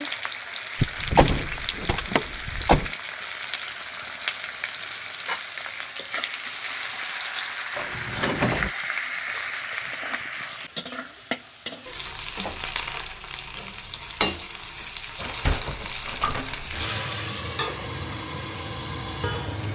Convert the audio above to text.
(no speech)